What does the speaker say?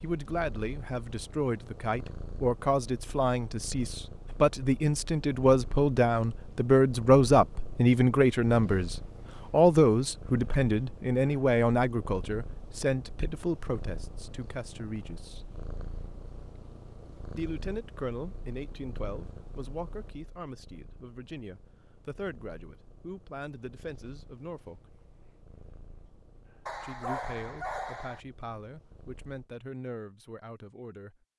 He would gladly have destroyed the kite, or caused its flying to cease, but the instant it was pulled down, the birds rose up in even greater numbers. All those who depended in any way on agriculture sent pitiful protests to Castor Regis. The lieutenant colonel in 1812 was Walker Keith Armistead of Virginia, the third graduate, who planned the defenses of Norfolk. She grew pale, Apache pallor, which meant that her nerves were out of order,